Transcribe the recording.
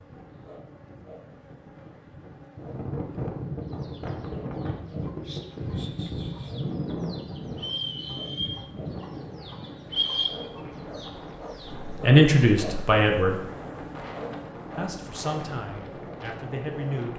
and introduced by Edward. Asked for some time after they had renewed